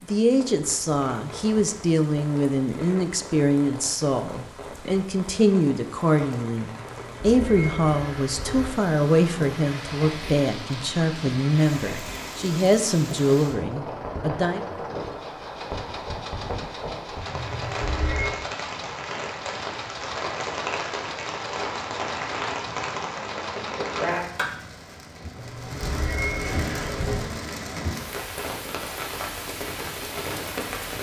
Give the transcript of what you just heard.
The agent saw he was dealing with an inexperienced soul and continued accordingly. Avery Hall was too far away for him to look back and sharply remember. She had some jewelry, a diamond.